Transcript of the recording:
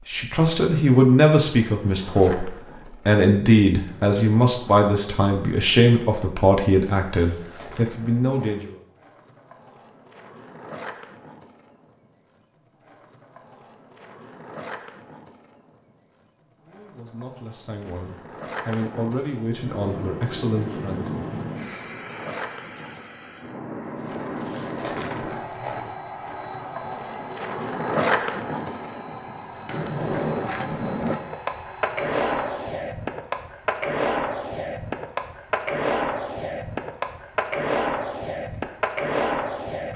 She trusted he would never speak of Miss Thorpe, and indeed, as he must by this time be ashamed of the part he had acted, there could be no danger. He was not less sanguine, having already waited on her excellent friend.